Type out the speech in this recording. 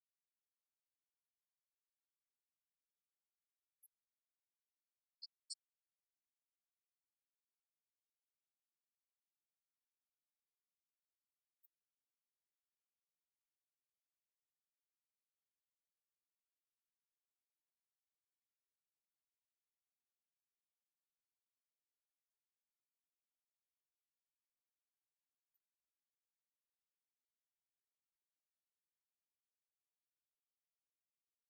(no speech)